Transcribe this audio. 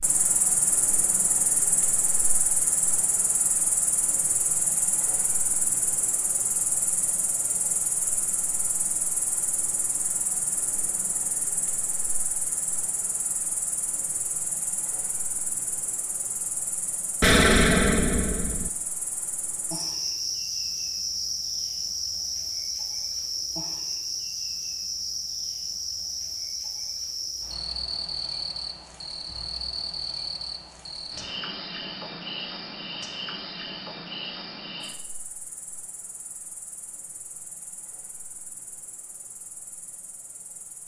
(no speech)